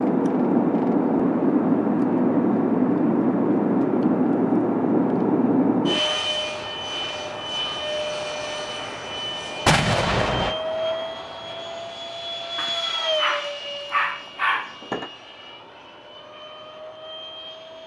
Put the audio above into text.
(no speech)